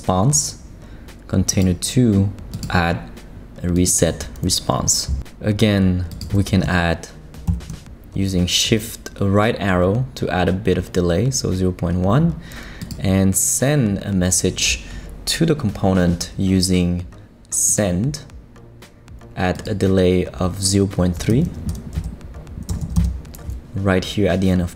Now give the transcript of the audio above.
response, continue to add a reset response. Again, we can add using shift right arrow to add a bit of delay, so 0.1, and send a message to the component using send at a delay of 0.3 right here at the end of